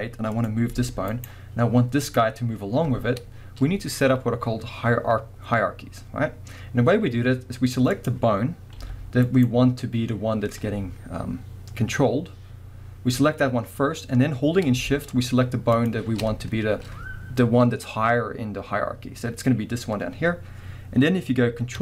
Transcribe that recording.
and I want to move this bone, and I want this guy to move along with it, we need to set up what are called hierarchies, right? And the way we do that is we select the bone that we want to be the one that's getting controlled. We select that one first, and then holding in shift, we select the bone that we want to be the one that's higher in the hierarchy. So it's going to be this one down here. And then if you go control